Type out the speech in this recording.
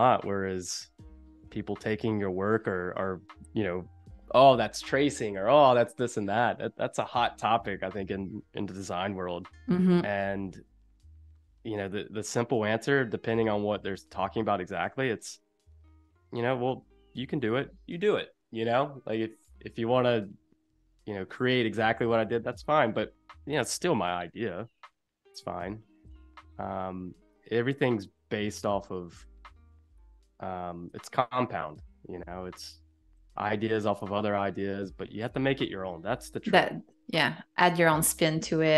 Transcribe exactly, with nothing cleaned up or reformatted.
not, whereas people taking your work are, are you know, oh, that's tracing, or oh, that's this and that. that that's a hot topic, I think, in in the design world. Mm-hmm. And you know, the the simple answer, depending on what they're talking about exactly, it's, you know, well, you can do it, you do it, you know, like if if you want to, you know, create exactly what I did, that's fine, but you know, it's still my idea, it's fine. Um everything's based off of um it's compound, you know, it's ideas off of other ideas, but you have to make it your own. That's the truth. That, yeah, add your own spin to it.